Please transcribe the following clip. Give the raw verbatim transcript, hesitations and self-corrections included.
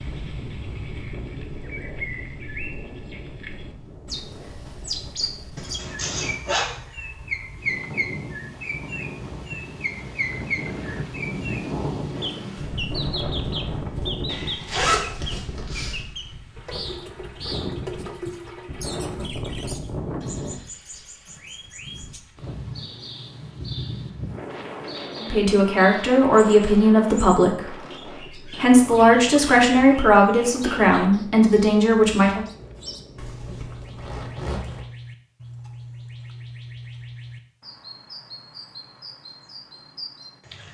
Paid to a character or the opinion of the public. Hence the large discretionary prerogatives of the Crown, and the danger which might have